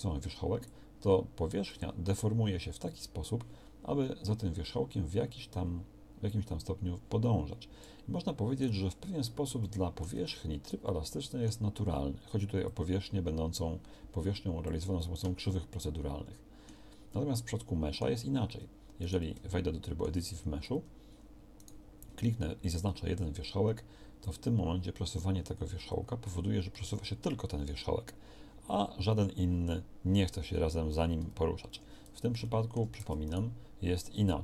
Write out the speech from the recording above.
cały wierzchołek, to powierzchnia deformuje się w taki sposób, aby za tym wierzchołkiem w jakimś tam stopniu podążać. I można powiedzieć, że w pewien sposób dla powierzchni tryb elastyczny jest naturalny. Chodzi tutaj o powierzchnię będącą powierzchnią realizowaną za pomocą krzywych proceduralnych. Natomiast w przypadku mesha jest inaczej. Jeżeli wejdę do trybu edycji w meshu, kliknę i zaznaczę jeden wierzchołek, to w tym momencie przesuwanie tego wierzchołka powoduje, że przesuwa się tylko ten wierzchołek, a żaden inny nie chce się razem za nim poruszać. W tym przypadku, przypominam, jest inaczej.